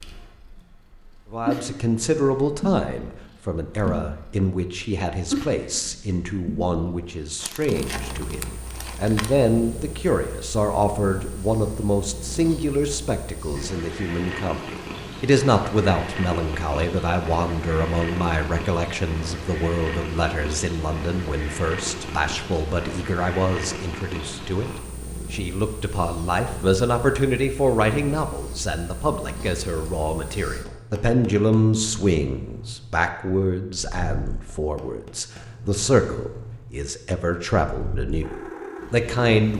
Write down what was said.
Survives a considerable time from an era in which he had his place into one which is strange to him. And then the curious are offered one of the most singular spectacles in the human comedy. It is not without melancholy that I wander among my recollections of the world of letters in London when first, bashful but eager, I was introduced to it. She looked upon life as an opportunity for writing novels and the public as her raw material. The pendulum swings backwards and forwards. The circle is ever traveled anew. The kind